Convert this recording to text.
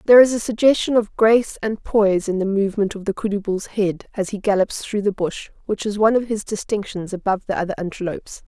There is a suggestion of grace and poise in the movement of the kudu bull's head as he gallops through the bush, which is one of his distinctions above the other antelopes.